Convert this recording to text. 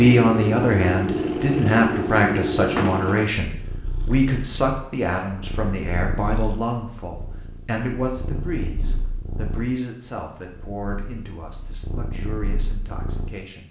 We, on the other hand, didn't have to practice such moderation. We could suck the atoms from the air by the lungful, and it was the breeze itself that poured into us this luxurious intoxication.